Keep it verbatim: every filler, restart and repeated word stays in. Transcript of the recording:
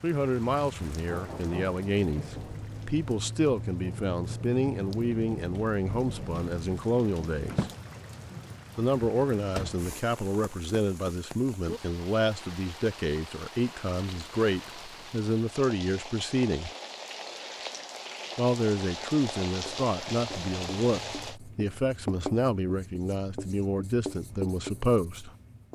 three hundred miles from here in the Alleghenies, people still can be found spinning and weaving and wearing homespun as in colonial days. The number organized and the capital represented by this movement in the last of these decades are eight times as great as in the thirty years preceding. While there is a truth in this thought not to be overlooked, the effects must now be recognized to be more distant than was supposed.